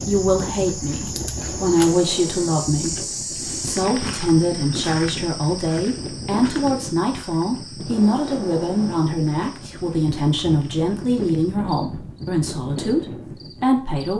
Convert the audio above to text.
You will hate me when I wish you to love me. So he tended and cherished her all day, and towards nightfall, he knotted a ribbon round her neck with the intention of gently leading her home, or in solitude, and paid her